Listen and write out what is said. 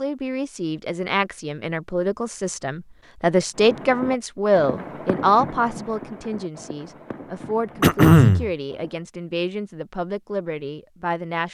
be received as an axiom in our political system that the state governments will, in all possible contingencies, afford complete security against invasions of the public liberty by the national